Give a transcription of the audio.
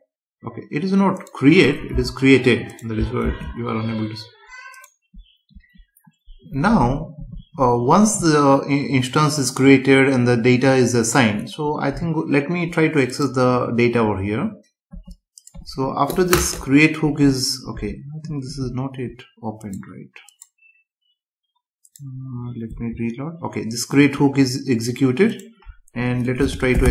Okay, it is not create, it is created. That is what you are unable to see. Now, once the instance is created and the data is assigned, so I think let me try to access the data over here. So after this create hook is, okay, I think this is not yet opened, right? Let me reload. Okay, this create hook is executed, and let us try to